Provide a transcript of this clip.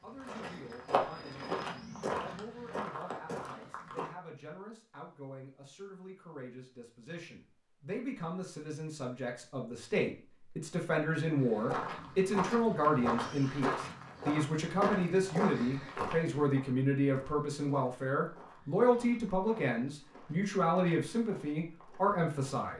Others reveal that over and above appetites, they have a generous, outgoing, assertively courageous disposition. They become the citizen subjects of the state, its defenders in war, its internal guardians in peace. These which accompany this unity, praiseworthy community of purpose and welfare, loyalty to public ends, mutuality of sympathy, are emphasized.